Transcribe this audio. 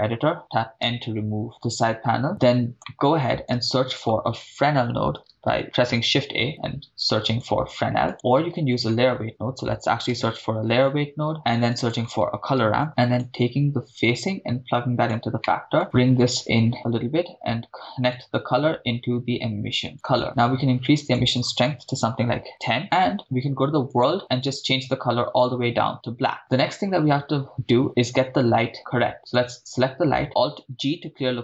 editor, tap N to remove the side panel. Then go ahead and search for a Fresnel node by pressing Shift A and searching for Fresnel, or you can use a layer weight node. So let's actually search for a layer weight node and then searching for a color ramp, and then taking the facing and plugging that into the factor. Bring this in a little bit and connect the color into the emission color. Now we can increase the emission strength to something like 10, and we can go to the world and just change the color all the way down to black. The next thing that we have to do is get the light correct. So let's select the light, Alt G to clear